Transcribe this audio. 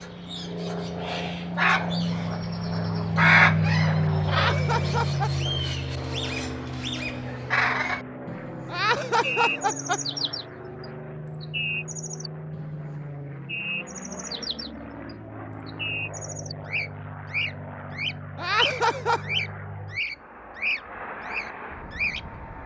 (no speech)